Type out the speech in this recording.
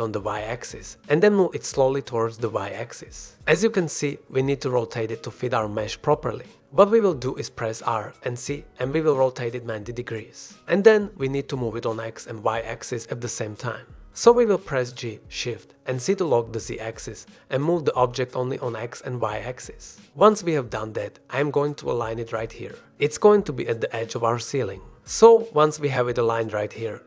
on the y-axis, and then move it slowly towards the y-axis. As you can see, we need to rotate it to fit our mesh properly. What we will do is press R and C, and we will rotate it 90 degrees. And then we need to move it on X and Y axis at the same time. So we will press G, Shift and C to lock the Z axis and move the object only on X and Y axis. Once we have done that, I am going to align it right here. It's going to be at the edge of our ceiling. So once we have it aligned right here,